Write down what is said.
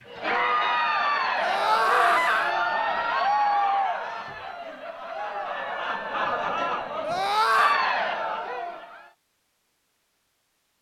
(no speech)